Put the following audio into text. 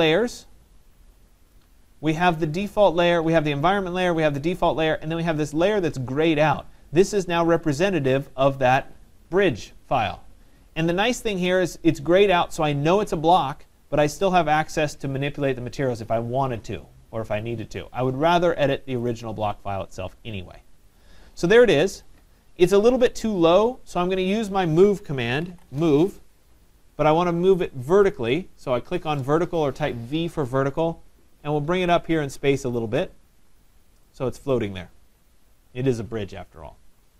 layers. We have the default layer, we have the environment layer, we have the default layer, and then we have this layer that's grayed out. This is now representative of that bridge file. And the nice thing here is it's grayed out, so I know it's a block, but I still have access to manipulate the materials if I wanted to, or if I needed to. I would rather edit the original block file itself anyway. So there it is. It's a little bit too low, so I'm going to use my move command, move, but I want to move it vertically, so I click on vertical or type V for vertical, and we'll bring it up here in space a little bit, so it's floating there. It is a bridge after all.